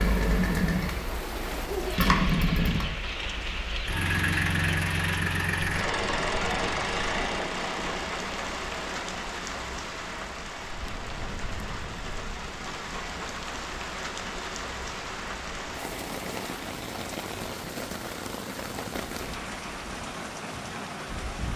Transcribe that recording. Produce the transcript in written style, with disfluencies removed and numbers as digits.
(no speech)